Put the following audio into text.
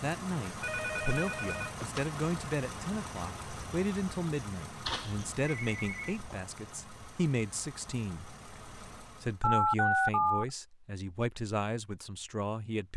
That night, Pinocchio, instead of going to bed at 10 o'clock, waited until midnight, and instead of making 8 baskets, he made 16, said Pinocchio in a faint voice, as he wiped his eyes with some straw he had